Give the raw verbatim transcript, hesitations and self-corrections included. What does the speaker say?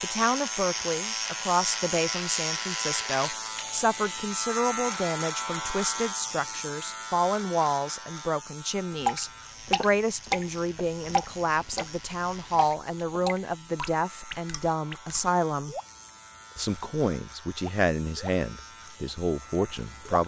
The town of Berkeley, across the bay from San Francisco, suffered considerable damage from twisted structures, fallen walls, and broken chimneys, the greatest injury being in the collapse of the town hall and the ruin of the deaf and dumb asylum. Some coins which he had in his hand, his whole fortune, probably